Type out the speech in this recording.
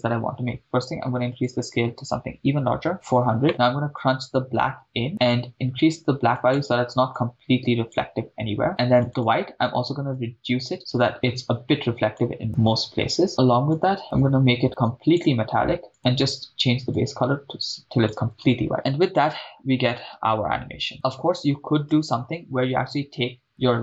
that I want to make. First thing, I'm going to increase the scale to something even larger, 400. Now I'm going to crunch the black in and increase the black value so that it's not completely reflective anywhere. And then the white, I'm also going to reduce it so that it's a bit reflective in most places. Along with that, I'm going to make it completely metallic and just change the base color till it's completely white. And with that, we get our animation. Of course, you could do something where you actually take your